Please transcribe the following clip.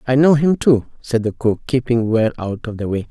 "I know him too," said the cook, keeping well out of the way.